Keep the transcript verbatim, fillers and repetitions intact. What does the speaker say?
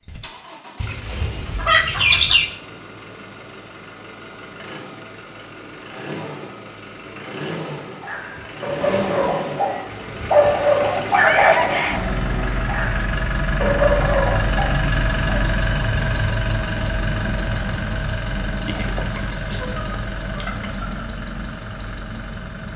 (no speech)